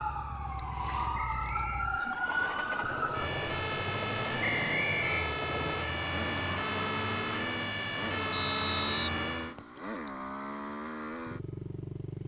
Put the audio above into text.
(no speech)